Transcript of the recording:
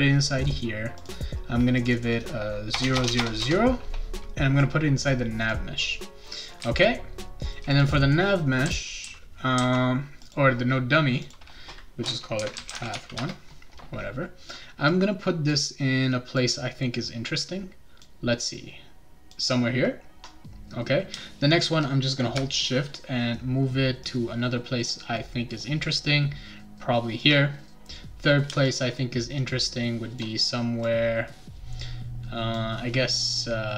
inside here. I'm gonna give it a 0, 0, 0, and I'm gonna put it inside the nav mesh. Okay, and then for the nav mesh, or the node dummy, which is called it path 1, whatever, I'm gonna put this in a place I think is interesting. Let's see, somewhere here. Okay, the next one I'm just gonna hold shift and move it to another place I think is interesting, probably here. Third place I think is interesting would be somewhere, I guess